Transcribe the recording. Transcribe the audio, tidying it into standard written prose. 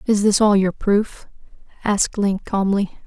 "Is this all your proof?" asked Link calmly.